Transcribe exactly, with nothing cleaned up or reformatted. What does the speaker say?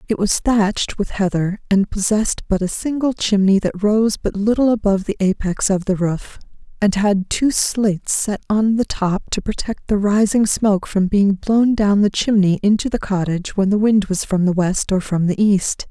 It was thatched with heather and possessed but a single chimney that rose but little above the apex of the roof, and had two slits set on the top to protect the rising smoke from being blown down the chimney into the cottage when the wind was from the west or from the east.